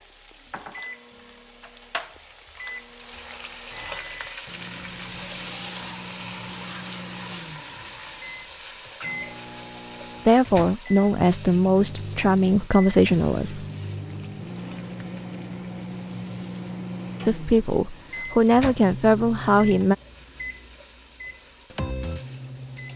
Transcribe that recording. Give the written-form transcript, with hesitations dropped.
Therefore known as the most charming conversationalist. The people who never can fathom how he